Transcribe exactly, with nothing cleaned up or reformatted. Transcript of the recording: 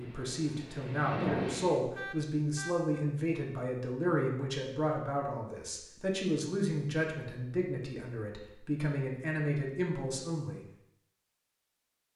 perceived till now that her soul was being slowly invaded by a delirium which had brought about all this, that she was losing judgment and dignity under it, becoming an animated impulse only.